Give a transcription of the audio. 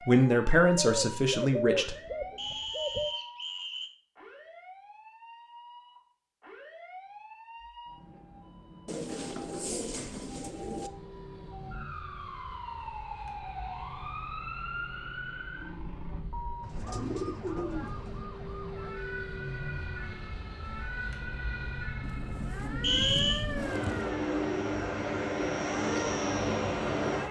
When their parents are sufficiently rich.